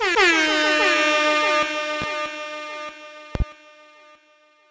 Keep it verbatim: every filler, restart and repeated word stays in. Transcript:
(no speech)